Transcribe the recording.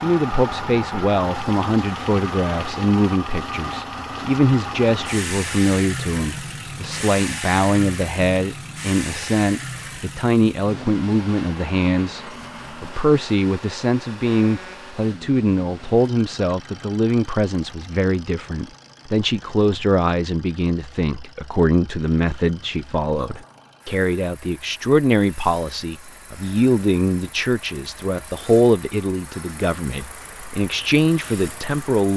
knew the Pope's face well from 100 photographs and moving pictures. Even his gestures were familiar to him. The slight bowing of the head in assent, the tiny eloquent movement of the hands. But Percy, with a sense of being platitudinal, told himself that the living presence was very different. Then she closed her eyes and began to think, according to the method she followed. Carried out the extraordinary policy of yielding the churches throughout the whole of Italy to the government in exchange for the temporal